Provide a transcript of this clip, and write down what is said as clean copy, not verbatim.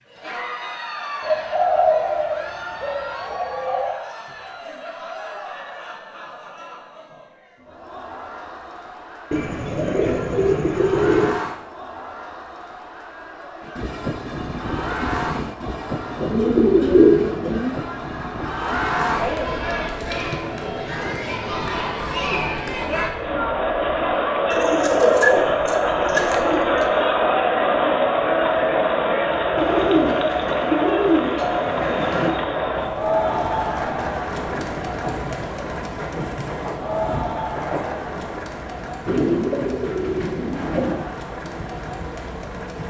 (no speech)